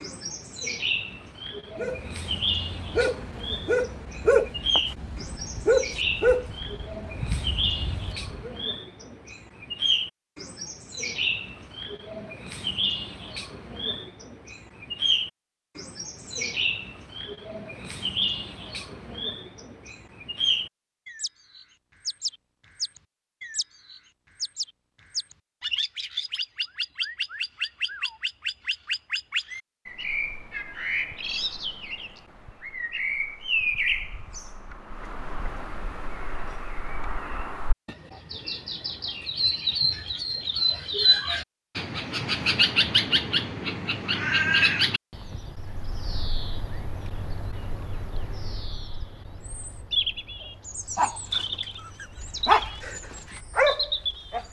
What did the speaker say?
(no speech)